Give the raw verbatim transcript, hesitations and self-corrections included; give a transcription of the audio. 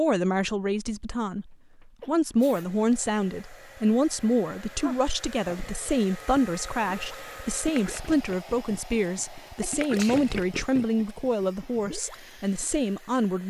Or the marshal raised his baton. Once more the horn sounded, and once more the two rushed together with the same thunderous crash, the same splinter of broken spears, the same momentary trembling recoil of the horse, and the same onward